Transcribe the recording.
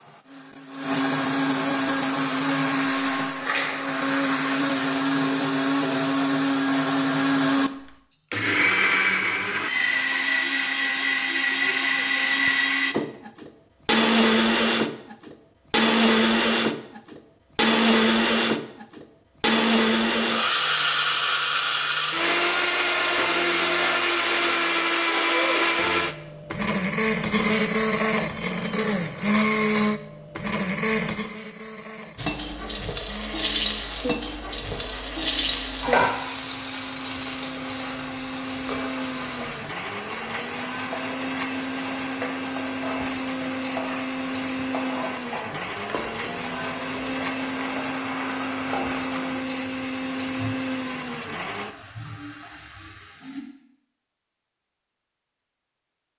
(no speech)